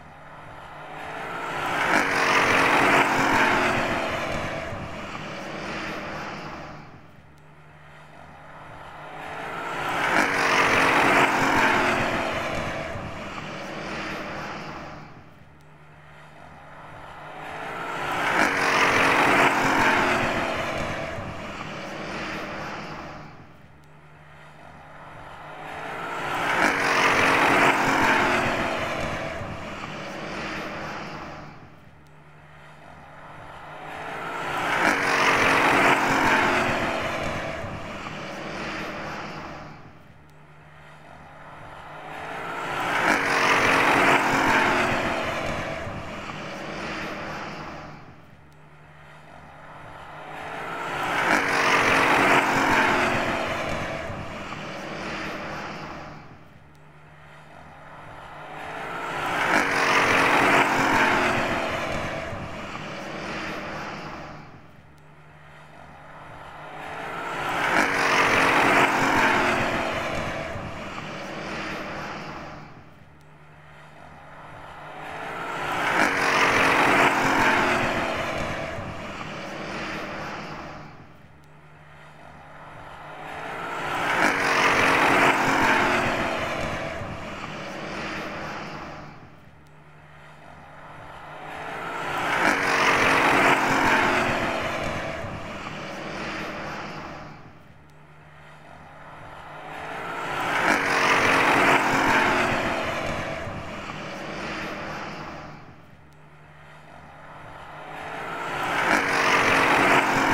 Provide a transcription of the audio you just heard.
(no speech)